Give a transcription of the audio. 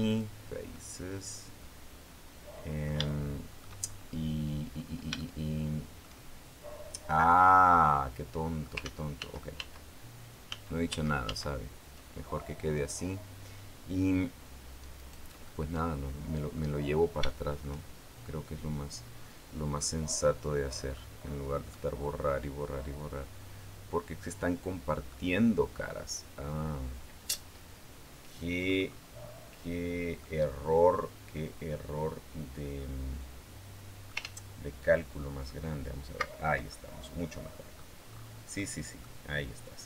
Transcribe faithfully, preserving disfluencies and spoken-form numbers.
faces eh, y, y, y, y, y ah, qué tonto, qué tonto. Ok, no he dicho nada, ¿sabe? Mejor que quede así. Y pues nada, no, me, lo, me lo llevo para atrás, ¿no? Creo que es lo más, lo más sensato de hacer, en lugar de estar borrar y borrar y borrar. Porque se están compartiendo caras. Ah, qué, qué error, qué error de, de cálculo más grande. Vamos a ver, ahí estamos, mucho mejor. Sí, sí, sí, ahí estás.